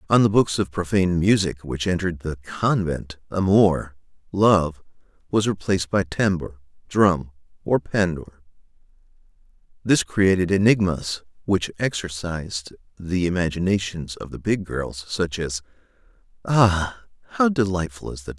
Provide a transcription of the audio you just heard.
on the books of profane music which entered the convent, amour, love, was replaced by tambour, drum, or pandour. This created enigmas which exercised the imaginations of the big girls, such as, "Ah, how delightful is the